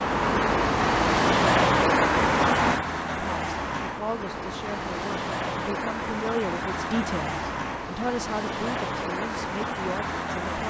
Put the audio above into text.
She called us to share her work and become familiar with its details, and taught us how to brew the teas, make the orchids, and apply